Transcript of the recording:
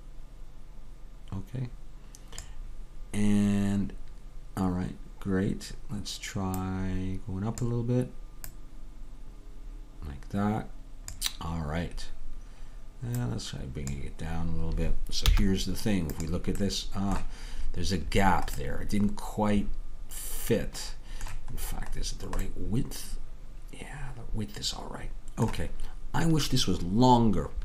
Okay. And all right, great. Let's try going up a little bit like that. All right. And let's try bringing it down a little bit. So here's the thing. If we look at this, there's a gap there. It didn't quite fit. In fact, is it the right width? Yeah, the width is all right. Okay. I wish this was longer.